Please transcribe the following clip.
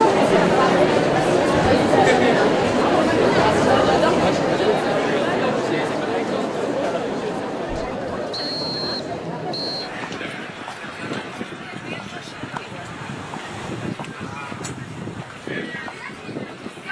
(no speech)